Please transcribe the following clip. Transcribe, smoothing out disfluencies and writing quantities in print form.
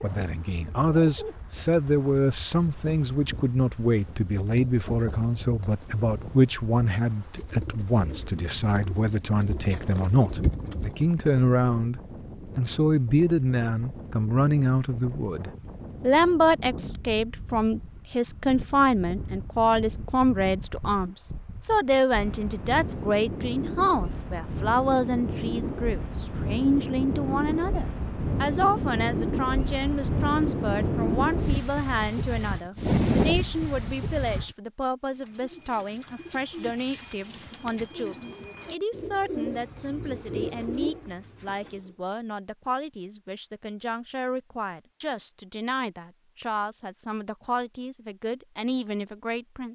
But then again others said there were some things which could not wait to be laid before a council, but about which one had at once to decide whether to undertake them or not. The king turned round and saw a bearded man come running out of the wood. Lambert escaped from his confinement and called his comrades to arms. So they went into that great green house where flowers and trees grew strangely into one another. As often as the truncheon was transferred from one feeble hand to another, the nation would be pillaged for the purpose of bestowing a fresh donative on the troops. It is certain that simplicity and meekness like his were not the qualities which the conjuncture required. Just to deny that Charles had some of the qualities of a good and even of a great prince.